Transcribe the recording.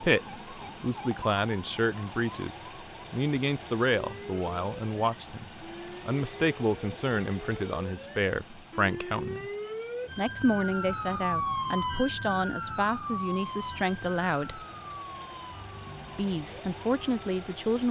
Pitt, loosely clad in shirt and breeches, leaned against the rail the while and watched him, unmistakable concern imprinted on his fair, frank countenance. Next morning they set out, and pushed on as fast as Eunice's strength allowed. Bees, and fortunately the children